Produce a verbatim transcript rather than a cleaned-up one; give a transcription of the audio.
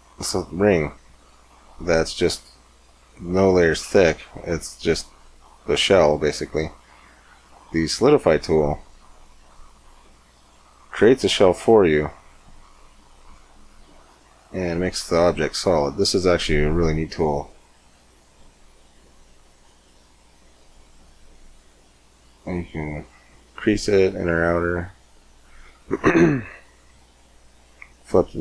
It's a ring that's just no layers thick. It's just the shell, basically. The Solidify tool creates a shell for you and makes the object solid. This is actually a really neat tool. And you can crease it, inner, outer, flip